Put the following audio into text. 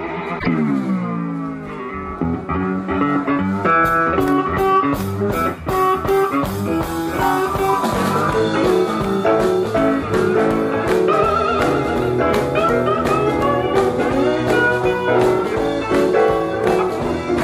(no speech)